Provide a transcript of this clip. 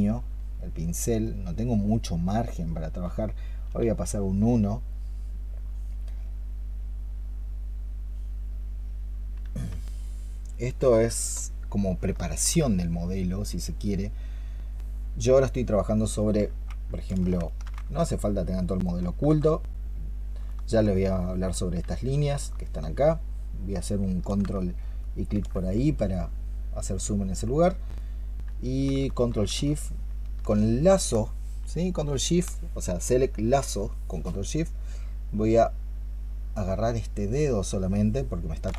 el pincel, no tengo mucho margen para trabajar. Ahora voy a pasar un 1. Esto es como preparación del modelo, si se quiere. Yo ahora estoy trabajando sobre, por ejemplo, no hace falta tener todo el modelo oculto. Ya le voy a hablar sobre estas líneas que están acá. Voy a hacer un control y clic por ahí para hacer zoom en ese lugar. Y control shift con el lazo, ¿sí? Control shift, o sea, select lazo con control shift. Voy a agarrar este dedo solamente porque me está